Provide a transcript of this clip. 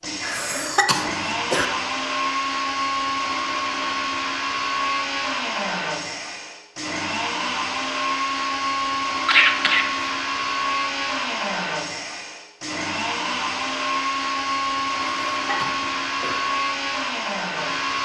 (no speech)